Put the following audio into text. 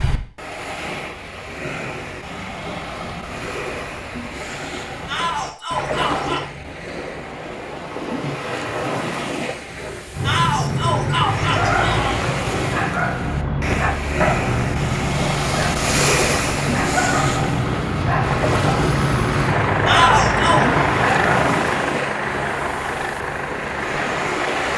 (no speech)